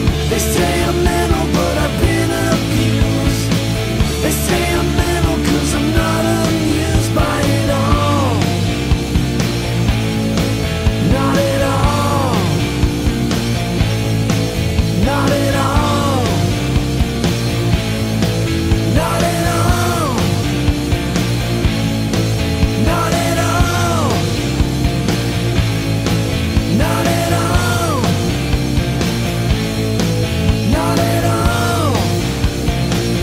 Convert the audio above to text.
They say I'm mental, but I've been abused. They say I'm mental cause I'm not amused by it all. Not at all. Not at all. Not at all. Not at all. Not at all. Not at all.